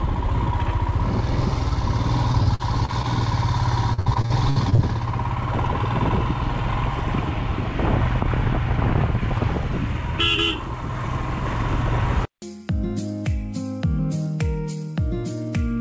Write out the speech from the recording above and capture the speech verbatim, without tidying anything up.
(no speech)